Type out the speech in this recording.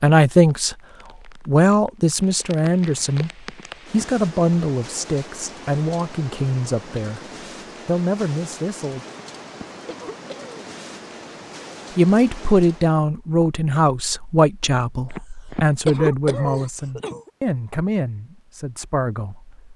And I thinks, well, this Mr. Anderson, he's got a bundle of sticks and walking canes up there. He'll never miss this old... You might put it down Roten House, Whitechapel, answered Edward Mollison. Come in, said Spargo.